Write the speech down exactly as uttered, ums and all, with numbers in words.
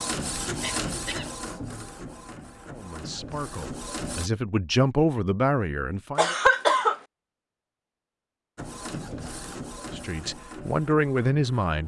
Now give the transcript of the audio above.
Oh, my sparkle. As if it would jump over the barrier and find streets, wondering within his mind